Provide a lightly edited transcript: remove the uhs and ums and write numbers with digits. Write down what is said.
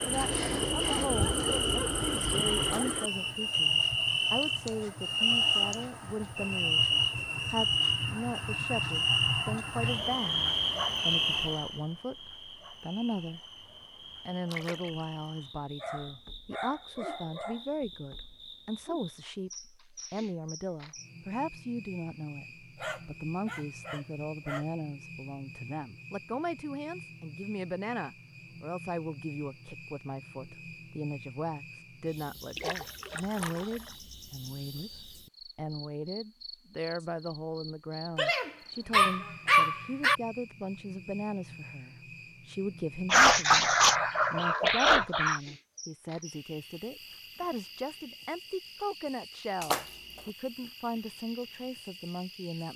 That on the whole, it's very unpleasant creatures. I would say that the king's daughter would have been had not the shepherd been quite as bad. Then he could pull out one foot, then another, and in a little while his body too. The ox was found to be very good, and so was the sheep and the armadillo. Perhaps you do not know it, but the monkeys think that all the bananas belong to them. Let go my 2 hands and give me a banana, or else I will give you a kick with my foot. The image of wax did not let go. The man waited and waited and waited there by the hole in the ground. She told him that if he would gather the bunches of bananas for her, she would give him half of them. Now he gathered the banana. He said as he tasted it, "That is just an empty coconut shell." He couldn't find a single trace of the monkey in that